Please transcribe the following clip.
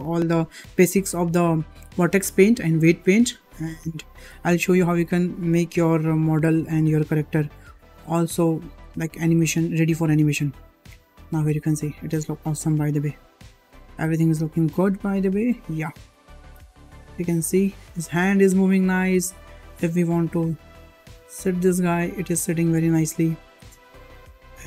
all the basics of the vertex paint and weight paint, and I'll show you how you can make your model and your character also like animation, ready for animation. Now here you can see it is look awesome. By the way, everything is looking good. By the way, yeah, you can see his hand is moving nice. If we want to sit this guy, it is sitting very nicely.